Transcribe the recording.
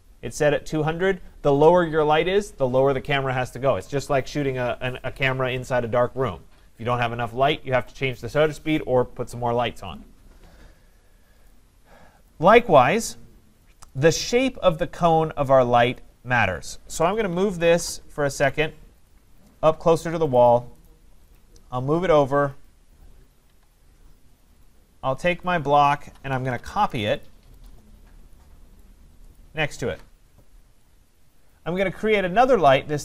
It's set at 200. The lower your light is, the lower the camera has to go. It's just like shooting a camera inside a dark room. If you don't have enough light, you have to change the shutter speed or put some more lights on. Likewise, the shape of the cone of our light matters. So I'm going to move this for a second up closer to the wall. I'll move it over. I'll take my block and I'm going to copy it next to it. I'm going to create another light, this